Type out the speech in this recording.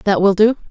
That will do.